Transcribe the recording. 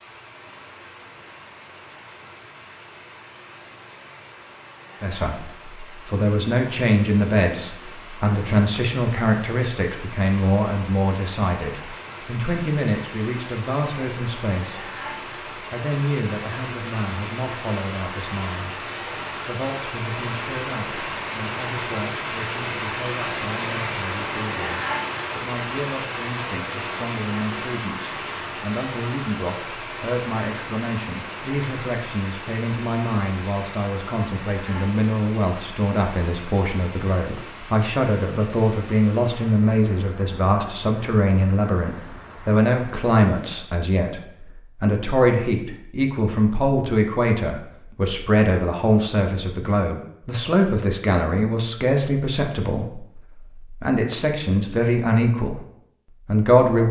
For there was no change in the beds, and the transitional characteristics became more and more decided. In 20 minutes we reached a vast open space. I then knew that the hand of man had not hollowed out this mine. The vaults would have been stored up, and as it was, waiting to be held up by a military bulldozer. But my geological instinct was stronger than my prudence, and Uncle Liedenbrock heard my exclamation. These reflections came into my mind whilst I was contemplating the mineral wealth stored up in this portion of the globe. I shuddered at the thought of being lost in the mazes of this vast subterranean labyrinth. There were no climates as yet, and a torrid heat, equal from pole to equator, was spread over the whole surface of the globe. The slope of this gallery was scarcely perceptible, and its sections very unequal, and God